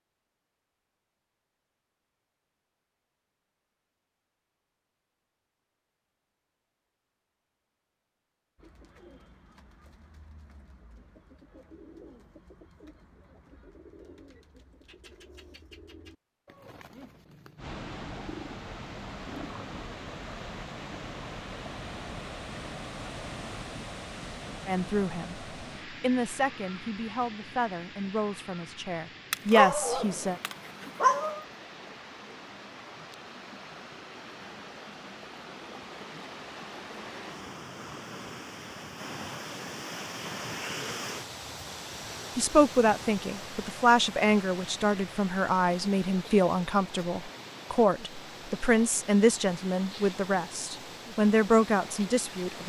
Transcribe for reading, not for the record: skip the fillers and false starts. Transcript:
And through him. In the second, he beheld the feather and rose from his chair. "Yes," he said. He spoke without thinking, but the flash of anger which darted from her eyes made him feel uncomfortable. Court, the prince and this gentleman with the rest, when there broke out some dispute about